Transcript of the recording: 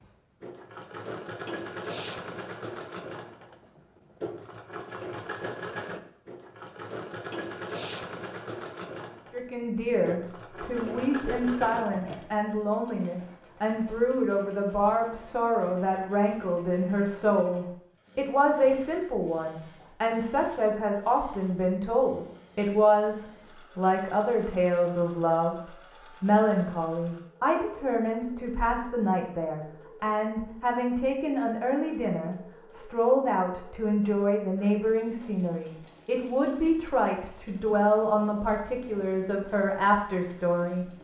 Stricken deer, to weep in silence and loneliness, and brood over the barbed sorrow that rankled in her soul. It was a simple one, and such as has often been told. It was, like other tales of love, melancholy. I determined to pass the night there, and, having taken an early dinner, strolled out to enjoy the neighboring scenery. It would be trite to dwell on the particulars of her after story.